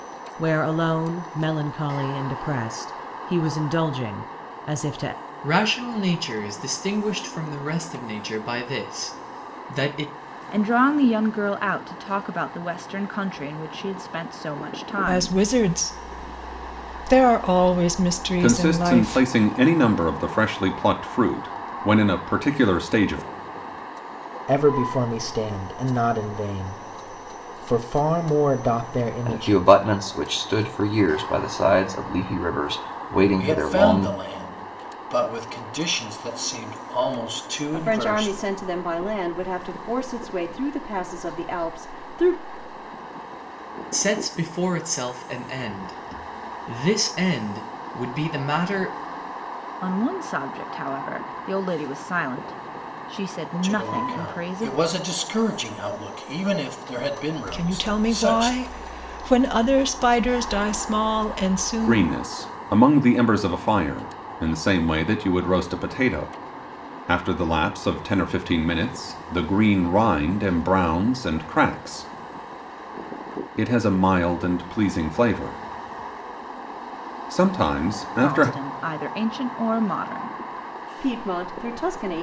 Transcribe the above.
where alone, melancholy and depressed, he was indulging, as if to... Rational nature is distinguished from the rest of nature by this, that it... And drawing the young girl out to talk about the western country in which she had spent so much time. As wizards, there are always mysteries in life. Consists in placing any number of the freshly plucked fruit, when in a particular stage of... Ever before me stand, and not in vain. For far more doth their image... And a few abutments which stood for years by the sides of leafy rivers, waiting for their long... We had found the land, but with conditions that seemed almost too adverse. A French army sent to them by land would have to force its way through the passes of the Alps, through... Sets before itself an end. This end would be the matter... On one subject, however, the old lady was silent. She said nothing in praise of... It was a discouraging outlook, even if there had been rumors. Can you tell me why? When other spiders die small and soon... Greenness, among the embers of a fire, in the same way that you would roast a potato. After the lapse of 10 or 15 minutes, the green rind embrowns and cracks. It has a mild and pleasing flavor. Sometimes, after... Either ancient or modern. Piedmont through Tuscany.